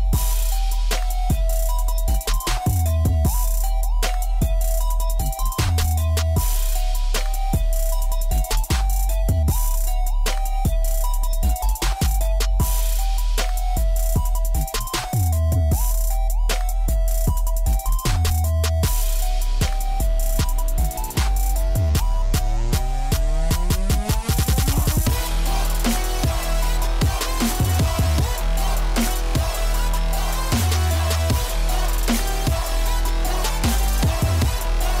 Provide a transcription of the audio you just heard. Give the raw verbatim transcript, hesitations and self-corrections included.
(no speech)